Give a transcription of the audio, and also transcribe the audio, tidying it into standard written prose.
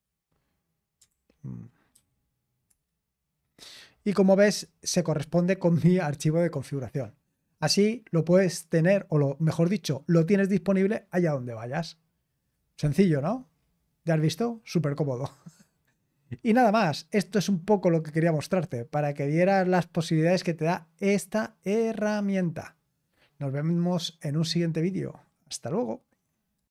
Y como ves, se corresponde con mi archivo de configuración. Así lo puedes tener, o mejor dicho, lo tienes disponible allá donde vayas. Sencillo, ¿no? ¿Ya has visto? Súper cómodo. Y nada más, esto es un poco lo que quería mostrarte, para que vieras las posibilidades que te da esta herramienta. Nos vemos en un siguiente vídeo. Hasta luego.